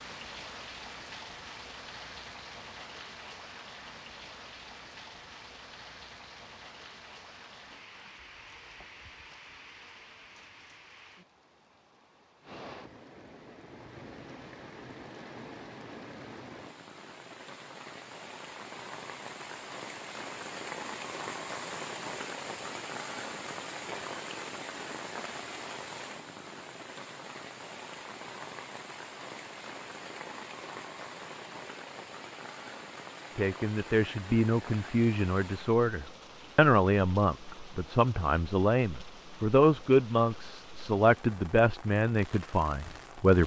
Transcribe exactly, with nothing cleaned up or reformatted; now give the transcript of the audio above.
Taken that there should be no confusion or disorder. Generally a monk, but sometimes a layman. For those good monks selected the best man they could find, whether